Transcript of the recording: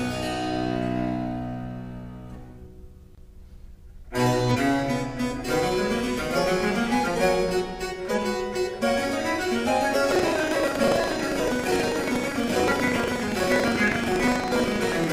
(no speech)